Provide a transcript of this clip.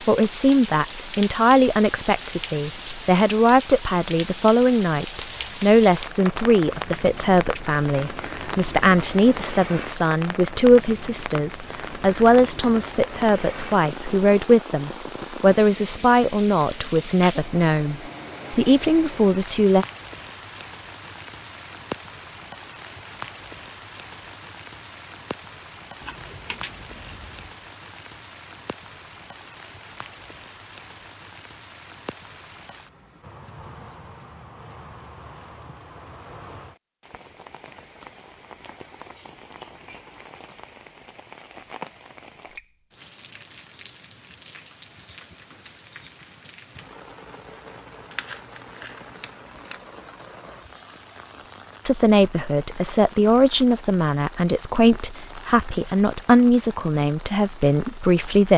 For it seemed that, entirely unexpectedly, there had arrived at Padley the following night no less than 3 of the Fitzherbert family, Mr. Anthony, the 7th son, with 2 of his sisters, as well as Thomas Fitzherbert's wife, who rode with them, whether as a spy or not was never known. The evening before the 2 left of the neighbourhood assert the origin of the manor and its quaint, happy and not unmusical name to have been, briefly, this.